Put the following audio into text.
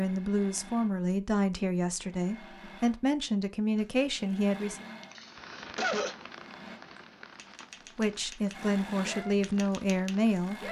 in the Blues formerly dined here yesterday and mentioned a communication he had received, which, if Glencore should leave no air mail,